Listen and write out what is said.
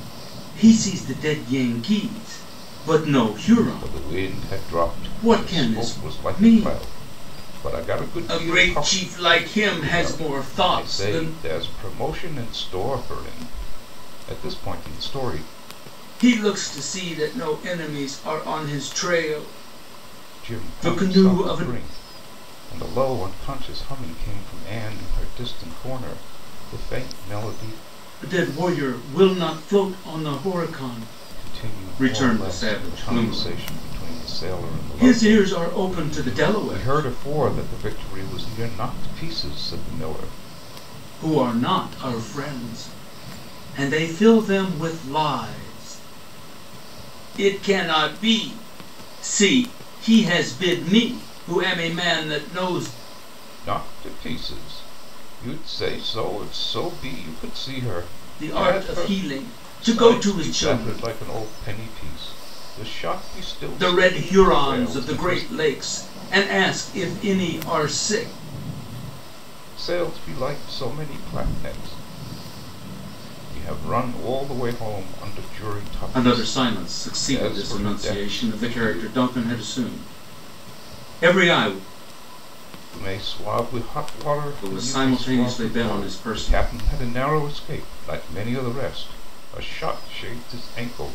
He sees the dead Yengeese, but no Huron. For the wind had dropped. What can this mean? But I got a good deal. A great chief like him has more thoughts than... There's promotion in store for him. At this point in the story, he looks to see that no enemies are on his trail. Jim the canoe of a drink, and a low, unconscious humming came from Anne in her distant corner. The faint melody. A dead warrior will not float on the Horicon. Returned the savage conversation between the sailor and the lover. His ears are open to the Delaware. We heard afore that the Victory was near knocked to pieces, said the miller. Who are not our friends, and they fill them with lies. It cannot be. See, he has bid me, who am a man that knows. Knocked to pieces. You'd say so if so be you could see her. The art of healing. To go to his children. Like an old penny piece. The shot be still the red Hurons of the Great Lakes, and ask if any are sick. Sails be like so many clapnecks. We have run all the way home under jury topics. Another silence succeeded this enunciation of the character Duncan had assumed. Every eye you may swab with hot water. It was simultaneously bent on his person. The captain had a narrow escape, like many of the rest. A shot shaved his ankle.